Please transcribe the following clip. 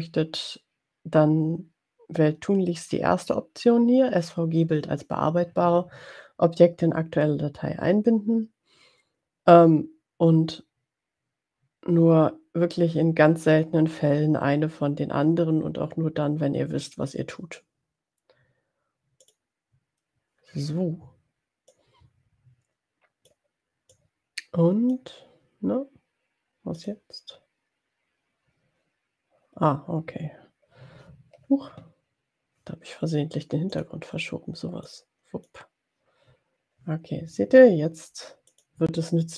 möchtet, dann wählt tunlichst die erste Option hier, SVG-Bild als bearbeitbare Objekte in aktuelle Datei einbinden. Und nur wirklich in ganz seltenen Fällen eine von den anderen und auch nur dann, wenn ihr wisst, was ihr tut. So. Und, ne? Was jetzt? Ah, okay. Huch. Da habe ich versehentlich den Hintergrund verschoben, sowas. Wupp. Okay, seht ihr, jetzt wird es nützlich.